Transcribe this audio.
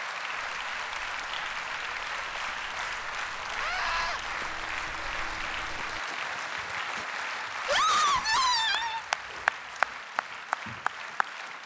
(no speech)